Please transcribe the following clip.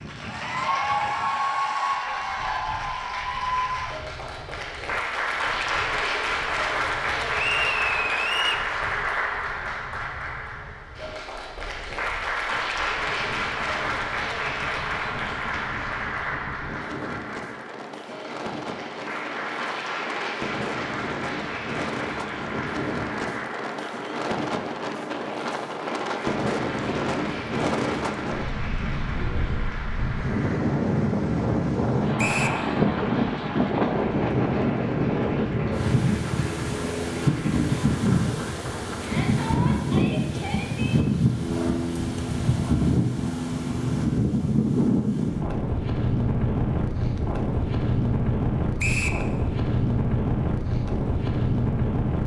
(no speech)